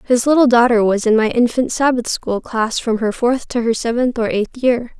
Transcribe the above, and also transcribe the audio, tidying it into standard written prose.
His little daughter was in my infant Sabbath school class from her 4th to her 7th or 8th year.